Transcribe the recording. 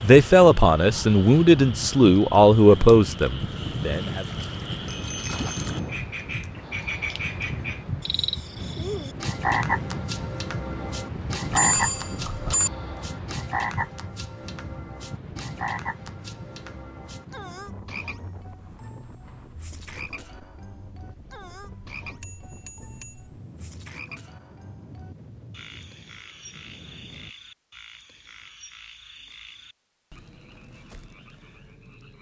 They fell upon us and wounded and slew all who opposed them. Then